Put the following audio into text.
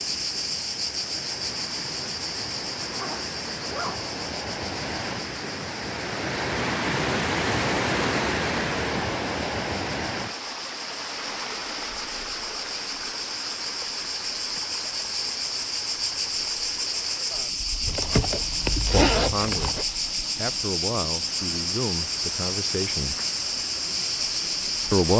Onward. After a while, he resumed the conversation.